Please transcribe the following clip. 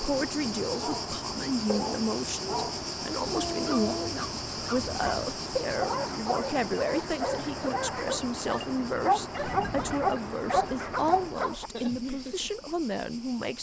Poetry deals with common human emotions, and almost anyone with a fair vocabulary thinks that he can express himself in verse. A turn of verse is almost in the position of a man who makes